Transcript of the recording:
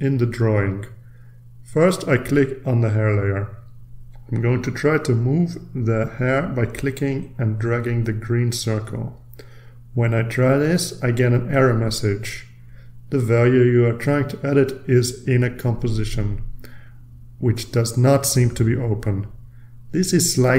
in the drawing. First, I click on the hair layer. I'm going to try to move the hair by clicking and dragging the green circle. When I try this, I get an error message. The value you are trying to edit is in a composition, which does not seem to be open. This is slightly